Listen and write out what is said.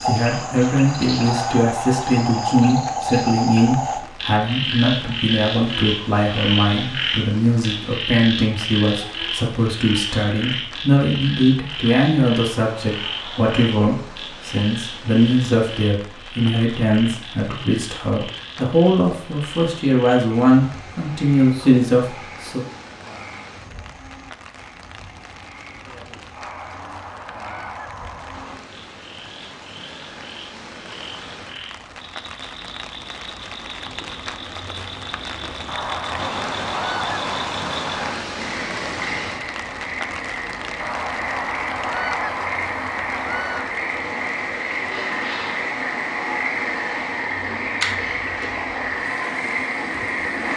She had urgent business to assist in routine settling in, having not been able to apply her mind to the music or painting she was supposed to study, nor indeed to any other subject whatever, since the needs of their inheritance had reached her. The whole of her first year was one continuous series of